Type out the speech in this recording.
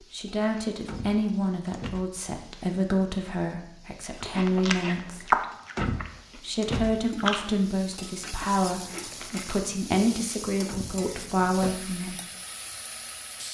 She doubted if any one of that broad set ever thought of her except Henry Lennox. She had heard him often boast of his power of putting any disagreeable thought far away from him.